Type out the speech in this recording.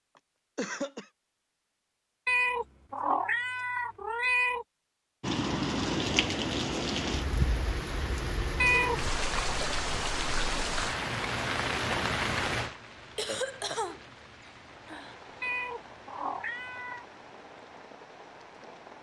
(no speech)